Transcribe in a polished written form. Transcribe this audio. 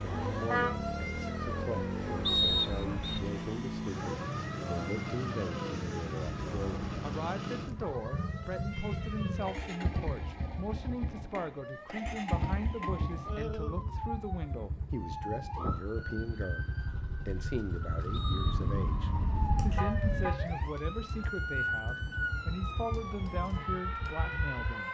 Arrived at the door, Breton posted himself in the porch, motioning to Spargo to creep in behind the bushes and to look through the window. He was dressed in European garb and seemed about 8 years of age. He's in possession of whatever secret they have, and he's followed them down here to blackmail them.